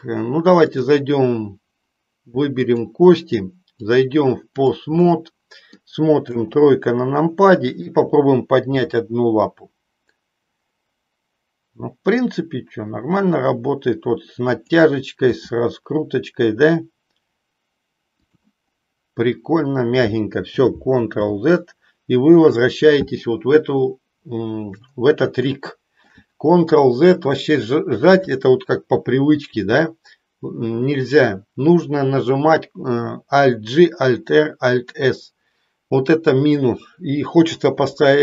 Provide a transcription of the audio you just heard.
Ну давайте зайдем, выберем кости, зайдем в постмод, смотрим тройка на нампаде и попробуем поднять одну лапу. Ну, в принципе, что, нормально работает. Вот с натяжечкой, с раскруточкой, да? Прикольно, мягенько. Все, Ctrl-Z. И вы возвращаетесь вот в этот риг. Ctrl-Z вообще жать, это вот как по привычке, да? Нельзя. Нужно нажимать Alt-G, Alt-R, Alt-S. Вот это минус. И хочется поставить